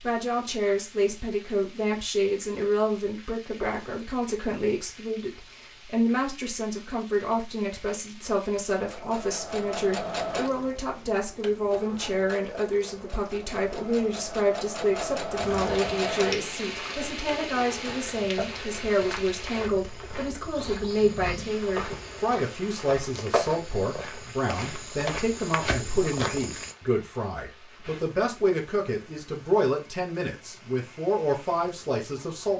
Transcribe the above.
Fragile chairs, lace petticoat, lampshades, and irrelevant bric-a-brac are consequently excluded, and the master's sense of comfort often expresses itself in a set of office furniture, a roller-top desk, a revolving chair, and others of the puffy type later described as the accepted model of a luxurious seat. His satanic eyes were the same, his hair was worse tangled, but his clothes had been made by a tailor. Fry a few slices of salt pork, brown, then take them up and put in the beef. Good fry. But the best way to cook it is to broil it 10 minutes with 4 or 5 slices of salt